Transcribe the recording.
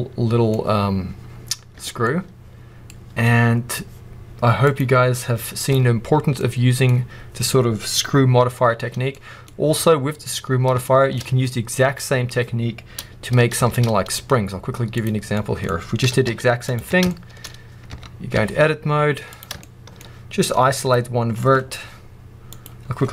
little screw, and I hope you guys have seen the importance of using the sort of screw modifier technique. Also, with the screw modifier, you can use the exact same technique to make something like springs. I'll quickly give you an example here. If we just did the exact same thing, you go into edit mode, just isolate one vert. I'll quickly